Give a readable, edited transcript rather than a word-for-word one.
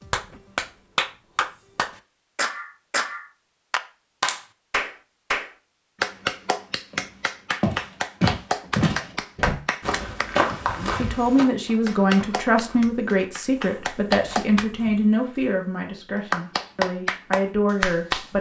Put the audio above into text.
She told me that she was going to trust me with a great secret, but that she entertained no fear of my discretion. I adored her, but